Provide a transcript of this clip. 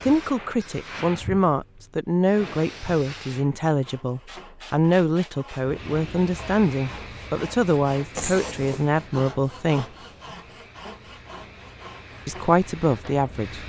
cynical critic once remarked that no great poet is intelligible, and no little poet worth understanding, but that otherwise poetry is an admirable thing. It's quite above the average.